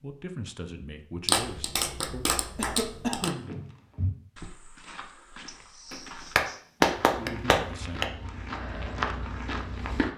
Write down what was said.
What difference does it make which it is?